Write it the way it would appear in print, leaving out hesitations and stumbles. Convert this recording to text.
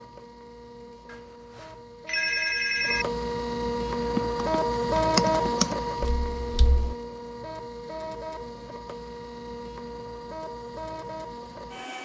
(no speech)